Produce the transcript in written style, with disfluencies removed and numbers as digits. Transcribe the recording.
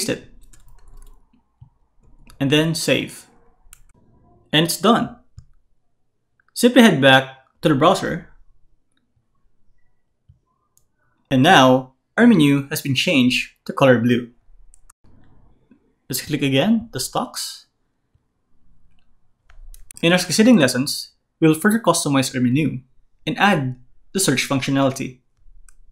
it. And then save. And it's done. Simply head back to the browser. And now, our menu has been changed to color blue. Let's click again, the stocks. In our succeeding lessons, we'll further customize our menu and add the search functionality.